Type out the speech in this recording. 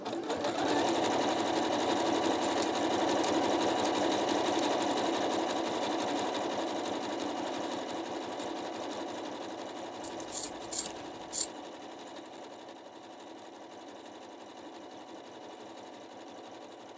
(no speech)